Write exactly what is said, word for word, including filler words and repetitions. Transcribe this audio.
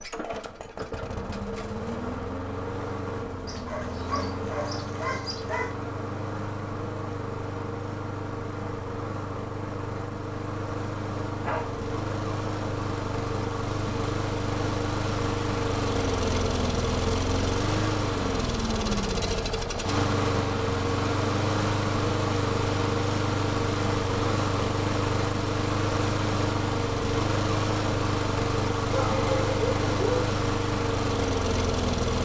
(no speech)